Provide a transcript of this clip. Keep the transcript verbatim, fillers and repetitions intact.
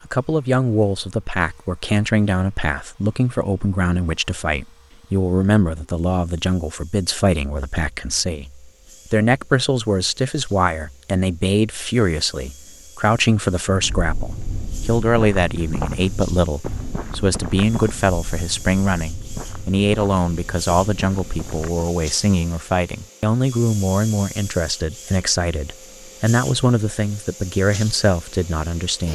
A couple of young wolves of the pack were cantering down a path, looking for open ground in which to fight. You will remember that the law of the jungle forbids fighting where the pack can see. Their neck bristles were as stiff as wire, and they bayed furiously, crouching for the first grapple. Killed early that evening and ate but little, so as to be in good fettle for his spring running, and he ate alone because all the jungle people were away singing or fighting. He only grew more and more interested and excited, and that was one of the things that Bagheera himself did not understand.